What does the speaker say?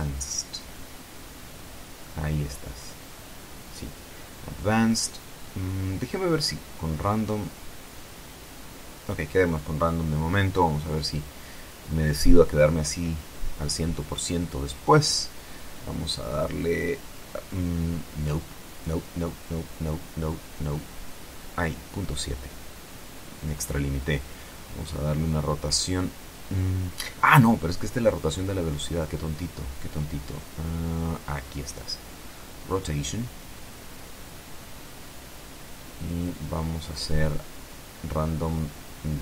Advanced. Ahí estás. Sí, Advanced. Déjeme ver si con Random. Ok, quedemos con Random de momento. Vamos a ver si me decido a quedarme así al 100% después. Vamos a darle no. Ahí, .7. Me extralimité. Vamos a darle una rotación. No, pero es que esta es la rotación de la velocidad. Qué tontito, qué tontito. Aquí estás. Rotation. Y vamos a hacer random